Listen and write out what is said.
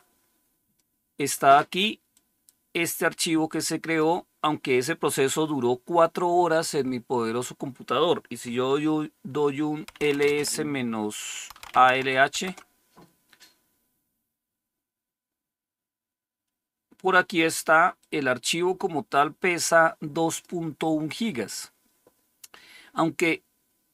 está aquí este archivo que se creó, aunque ese proceso duró 4 horas en mi poderoso computador. Y si yo doy un ls-alh, por aquí está, el archivo como tal pesa 2.1 gigas. Aunque